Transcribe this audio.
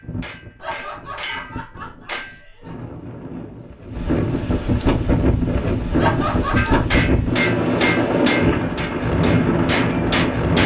(no speech)